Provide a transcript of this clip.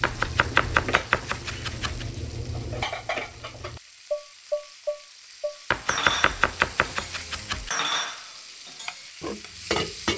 (no speech)